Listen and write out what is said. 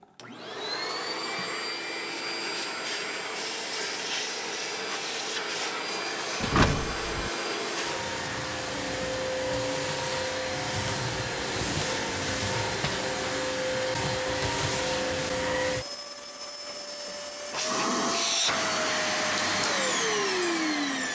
(no speech)